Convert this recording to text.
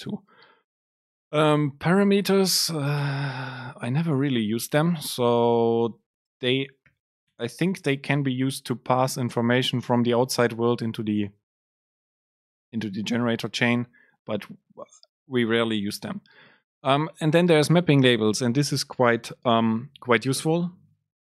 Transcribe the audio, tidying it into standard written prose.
too. Parameters, I never really used them, so I think they can be used to pass information from the outside world into the generator chain, but we rarely use them. And then there's mapping labels, and this is quite useful.